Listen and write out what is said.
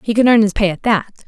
He can earn his pay at that.